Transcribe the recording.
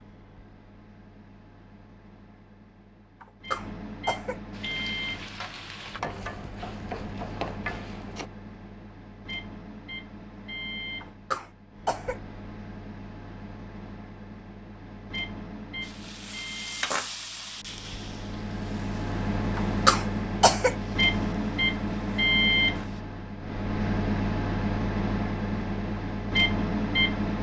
(no speech)